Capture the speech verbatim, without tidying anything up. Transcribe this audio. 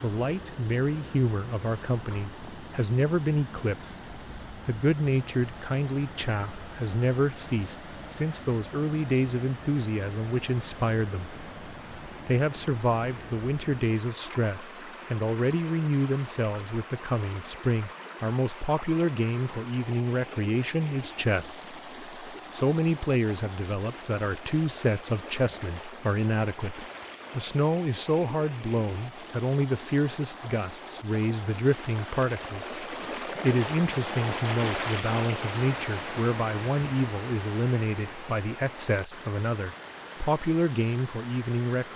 The light, merry humor of our company has never been eclipsed. The good-natured, kindly chaff has never ceased since those early days of enthusiasm which inspired them. They have survived the winter days of stress, and already renew themselves with the coming of spring. Our most popular game for evening recreation is chess. So many players have developed that our two sets of chessmen are inadequate. The snow is so hard blown that only the fiercest gusts raise the drifting particles. It is interesting to note the balance of nature whereby one evil is eliminated by the excess of another. Popular game for evening recreation.